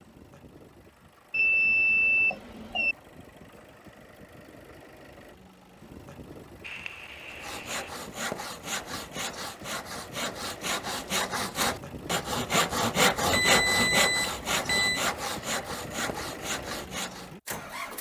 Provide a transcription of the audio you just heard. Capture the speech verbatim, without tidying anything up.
(no speech)